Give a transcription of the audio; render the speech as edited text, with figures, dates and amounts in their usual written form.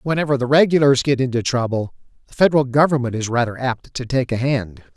Whenever the regulars get into trouble, the federal government is rather apt to take a hand.